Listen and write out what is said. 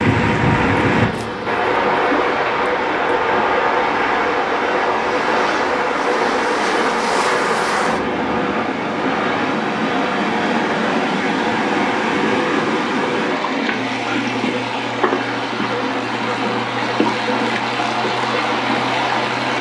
(no speech)